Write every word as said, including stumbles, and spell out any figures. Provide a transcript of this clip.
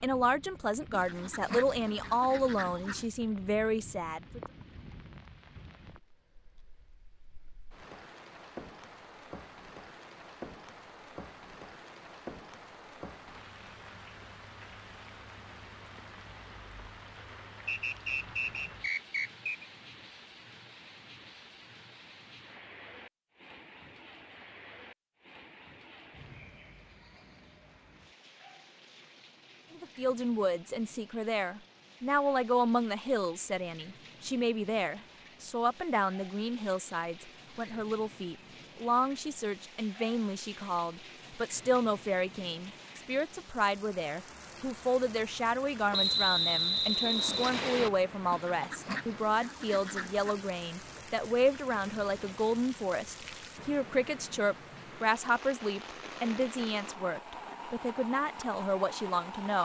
In a large and pleasant garden sat little Annie all alone, and she seemed very sad. The fields and woods and seek her there. Now will I go among the hills, said Annie. She may be there. So up and down the green hillsides went her little feet. Long she searched and vainly she called, but still no fairy came. Spirits of pride were there, who folded their shadowy garments round them and turned scornfully away from all the rest. Through broad fields of yellow grain that waved around her like a golden forest. Here crickets chirped, grasshoppers leaped, and busy ants worked, but they could not tell her what she longed to know.